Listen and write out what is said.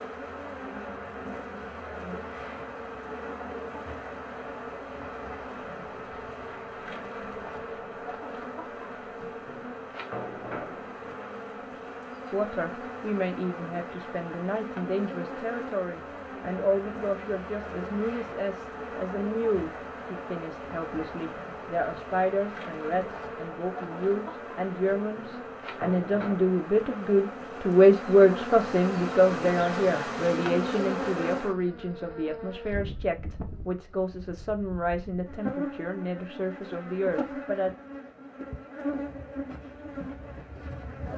Water, we may even have to spend the night in dangerous territory, and all because you're just as nervous as a mule, he finished helplessly. There are spiders and rats and walking mules and Germans, and it doesn't do a bit of good to waste words fussing because they are here. Radiation into the upper regions of the atmosphere is checked, which causes a sudden rise in the temperature near the surface of the Earth. But